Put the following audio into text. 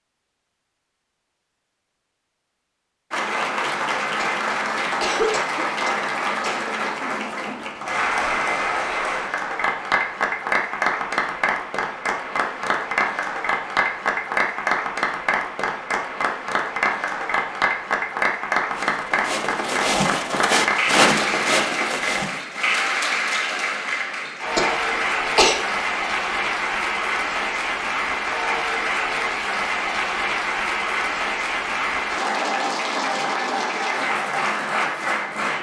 (no speech)